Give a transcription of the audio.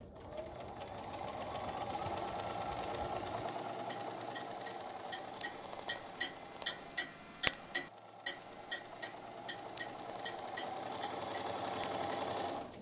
(no speech)